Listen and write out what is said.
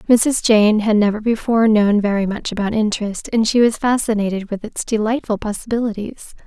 Mrs. Jane had never before known very much about interest, and she was fascinated with its delightful possibilities.